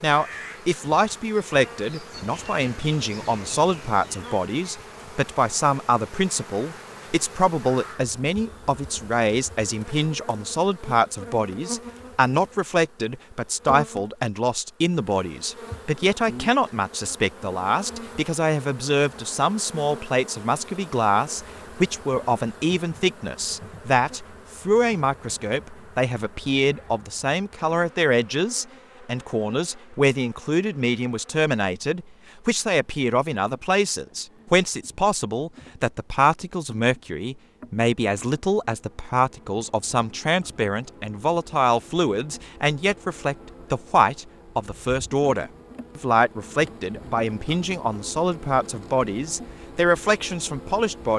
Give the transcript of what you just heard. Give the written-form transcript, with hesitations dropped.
Now, if light be reflected, not by impinging on the solid parts of bodies, but by some other principle, it's probable that as many of its rays as impinge on the solid parts of bodies are not reflected but stifled and lost in the bodies. But yet I cannot much suspect the last, because I have observed some small plates of Muscovy glass which were of an even thickness, that, through a microscope, they have appeared of the same colour at their edges and corners where the included medium was terminated, which they appeared of in other places. Whence it's possible that the particles of mercury may be as little as the particles of some transparent and volatile fluids, and yet reflect the white of the first order. If light reflected by impinging on the solid parts of bodies, their reflections from polished bodies